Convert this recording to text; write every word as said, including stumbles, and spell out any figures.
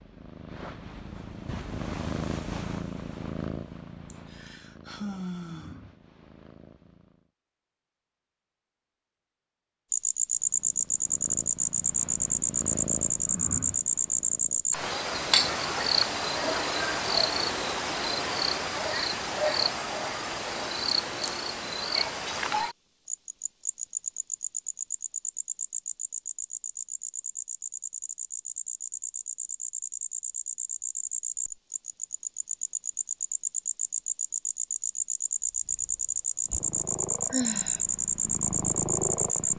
(no speech)